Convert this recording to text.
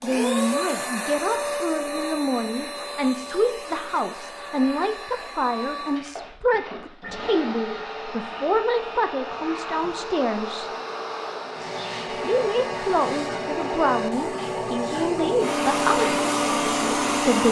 Day and night get up early in the morning and sweep the house and light the fire and spread the table before my father comes downstairs. They make clothes for the brownie even leave the house.